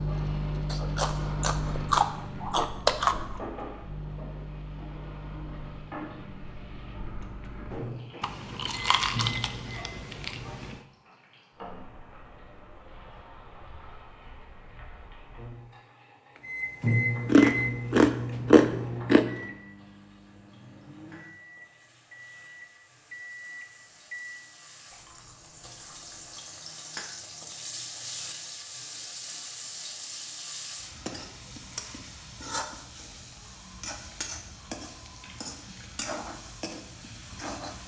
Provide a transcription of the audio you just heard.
(no speech)